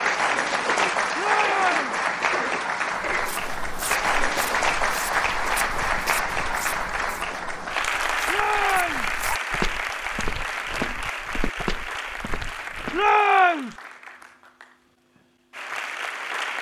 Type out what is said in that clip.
(no speech)